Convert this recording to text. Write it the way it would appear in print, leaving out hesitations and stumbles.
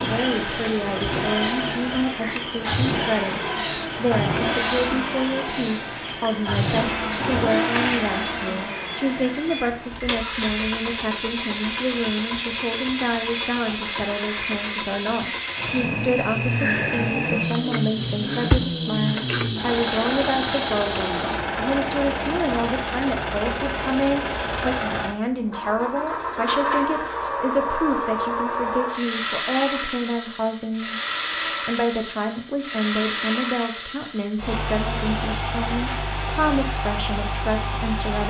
great for light and even education products. They are integrating karaoke. I'll do my best to wear only that here. She was making the breakfast the next morning when the captain came into the room and she told him Guy was gone to settle their plans with Arnaud. Meade stood opposite to Amy for some moments, then said with a smile, "I was wrong about the boat, Arnaud. I had a sort of feeling all the time that Philip would come in, quite grand and terrible. I shall think it is a proof that you can forgive me for all the pain I'm causing you." And by the time it was ended, Amabel's countenance had settled into its own calm expression of trust and serenity.